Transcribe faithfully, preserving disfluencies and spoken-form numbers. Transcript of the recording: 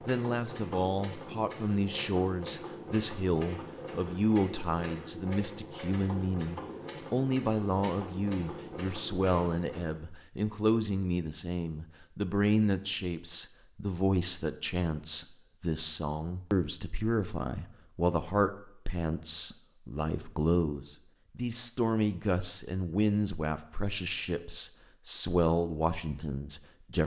Then last of all, caught from these shores, this hill, of you, O tides, the mystic human meaning, only by law of you, your swell and ebb, enclosing me the same, the brain that shapes, the voice that chants, this song serves to purify, while the heart pants, life glows. These stormy gusts and winds waft precious ships, swelled Washingtons,